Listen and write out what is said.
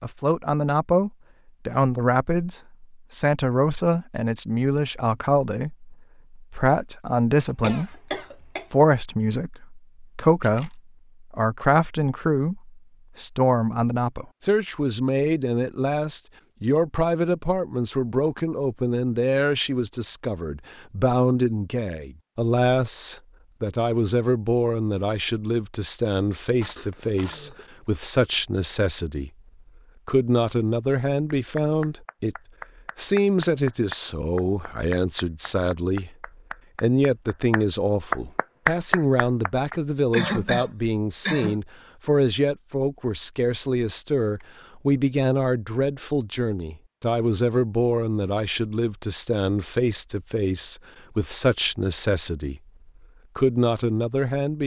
afloat on the Napo, down the rapids, Santa Rosa and its mulish alcalde, Pratt on discipline, forest music, Coca, our craft and crew, storm on the Napo. Search was made, and at last your private apartments were broken open, and there she was discovered, bound and gagged. Alas, that I was ever born, that I should live to stand face to face with such necessity. Could not another hand be found? It seems that it is so, I answered sadly, and yet the thing is awful. Passing round the back of the village without being seen, for as yet folk were scarcely astir, we began our dreadful journey. I was ever born that I should live to stand face to face with such necessity. Could not another hand be